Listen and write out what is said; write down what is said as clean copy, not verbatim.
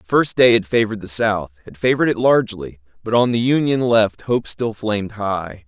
First day had favored the South, had favored it largely, but on the Union left hope still flamed high.